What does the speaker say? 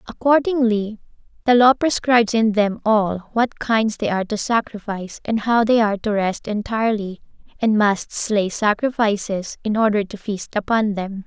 Accordingly, the law prescribes in them all what kinds they are to sacrifice and how they are to rest entirely, and must slay sacrifices in order to feast upon them.